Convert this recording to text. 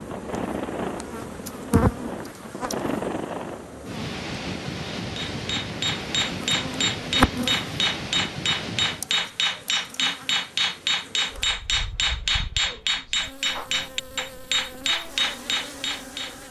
(no speech)